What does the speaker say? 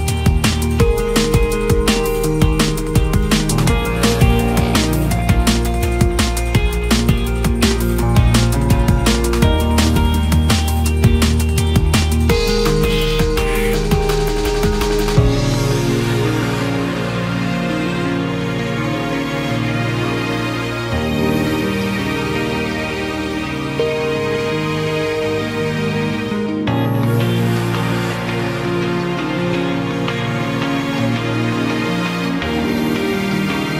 (no speech)